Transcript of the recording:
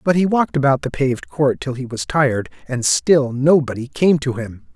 But he walked about the paved court till he was tired, and still nobody came to him.